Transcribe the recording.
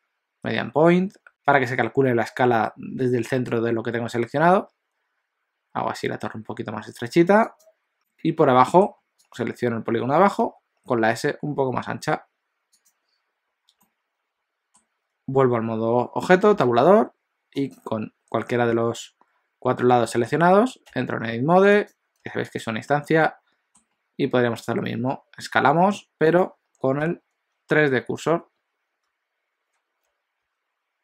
median point, para que se calcule la escala desde el centro de lo que tengo seleccionado. Hago así la torre un poquito más estrechita. Y por abajo selecciono el polígono de abajo con la S un poco más ancha. Vuelvo al modo objeto, tabulador, y con cualquiera de los 4 lados seleccionados entro en Edit Mode, que sabéis que es una instancia, y podríamos hacer lo mismo. Escalamos, pero con el 3D cursor.